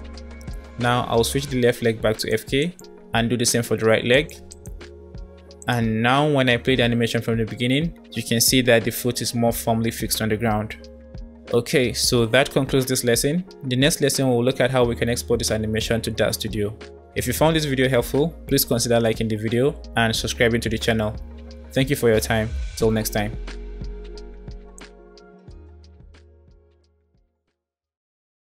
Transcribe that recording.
Now I'll switch the left leg back to FK and do the same for the right leg. And now when I play the animation from the beginning, you can see that the foot is more firmly fixed on the ground. Okay, so that concludes this lesson. The next lesson we'll look at how we can export this animation to Dart Studio. If you found this video helpful, please consider liking the video and subscribing to the channel. Thank you for your time. Till next time.